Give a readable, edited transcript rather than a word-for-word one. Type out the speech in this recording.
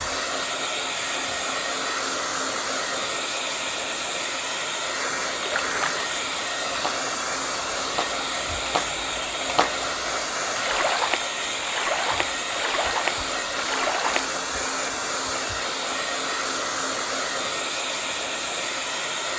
(no speech)